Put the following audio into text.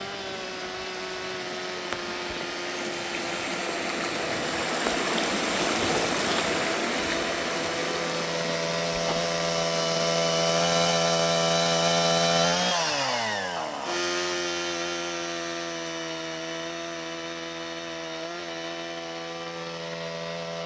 (no speech)